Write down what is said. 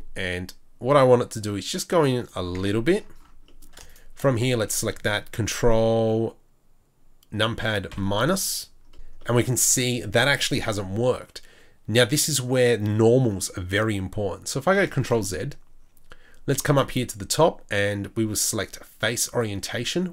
And what I want it to do is just go in a little bit. From here, let's select that, Control numpad minus, and we can see that actually hasn't worked. Now this is where normals are very important. So if I go Control Z, let's come up here to the top and we will select face orientation.